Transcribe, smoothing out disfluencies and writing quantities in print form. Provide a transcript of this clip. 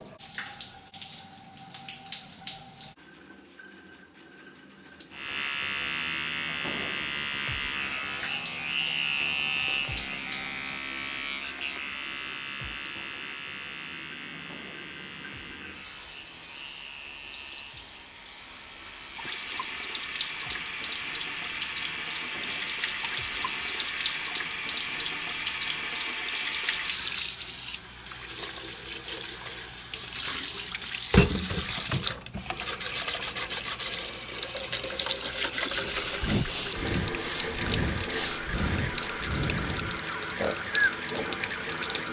(no speech)